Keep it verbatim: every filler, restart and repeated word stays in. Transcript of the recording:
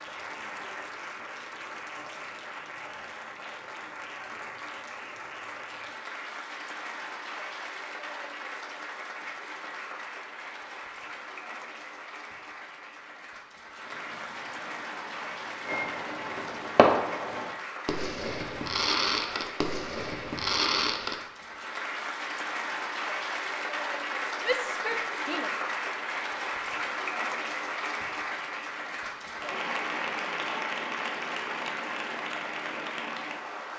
(no speech)